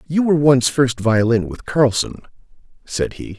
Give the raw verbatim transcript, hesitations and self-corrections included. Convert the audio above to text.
"You were once first violin with Carlson," said he.